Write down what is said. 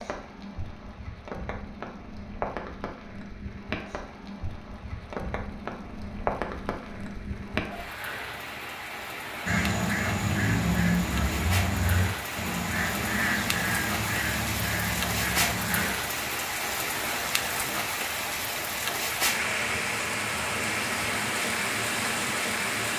(no speech)